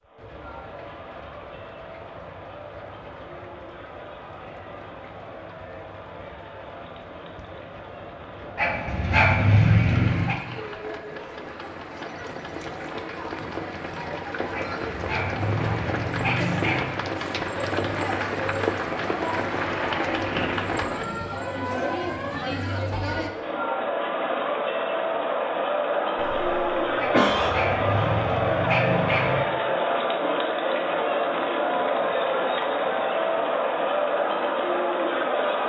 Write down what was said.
(no speech)